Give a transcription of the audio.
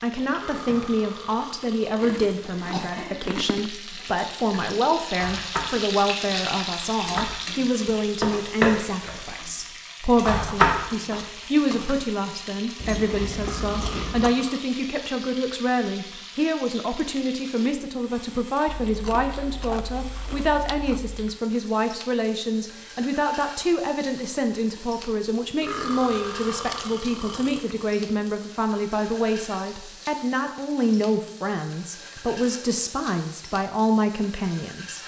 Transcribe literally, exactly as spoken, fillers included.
I cannot bethink me of aught that he ever did for my gratification, but for my welfare, for the welfare of us all, he was willing to make any sacrifice. "Poor Betsy," he said, "you was a pretty lass then, everybody says so, and I used to think you kept your good looks rarely. Here was an opportunity for Mr Tulliver to provide for his wife and daughter, without any assistance from his wife's relations, and without that too evident descent into pauperism which makes it annoying to respectable people to meet the degraded member of the family by the wayside. Had not only no friends, but was despised by all my companions.